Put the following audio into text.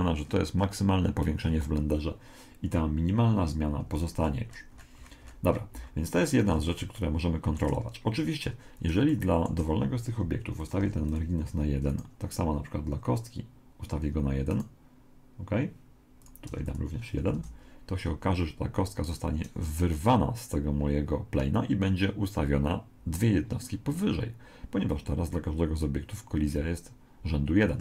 że to jest maksymalne powiększenie w Blenderze i ta minimalna zmiana pozostanie już. Dobra, więc to jest jedna z rzeczy, które możemy kontrolować. Oczywiście, jeżeli dla dowolnego z tych obiektów ustawię ten margines na 1, tak samo na przykład dla kostki ustawię go na 1, ok? Tutaj dam również 1, to się okaże, że ta kostka zostanie wyrwana z tego mojego plane'a i będzie ustawiona 2 jednostki powyżej, ponieważ teraz dla każdego z obiektów kolizja jest rzędu 1.